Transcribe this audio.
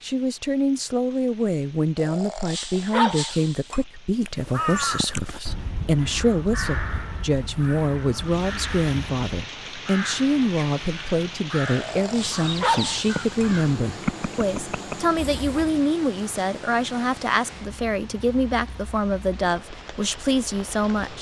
She was turning slowly away when down the pike behind her came the quick beat of a horse's hoofs and a shrill whistle. Judge Moore was Rob's grandfather, and she and Rob had played together every summer since she could remember. Whiz, tell me that you really mean what you said, or I shall have to ask the fairy to give me back the form of the dove, which pleased you so much.